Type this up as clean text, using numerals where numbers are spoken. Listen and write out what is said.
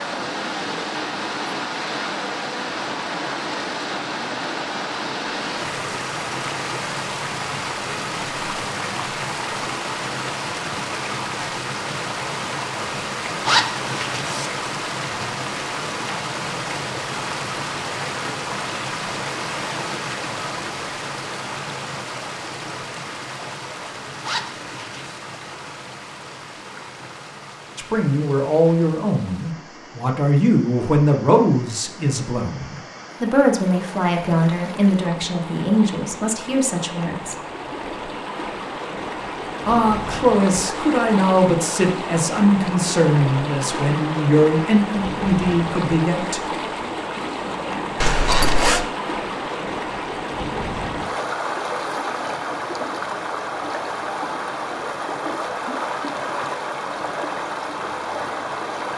Spring were all your own. What are you when the rose is blown? The birds, when they fly up yonder in the direction of the angels, must hear such words. Ah, Chloris, could I now but sit as unconcerned as when your enmity could beget?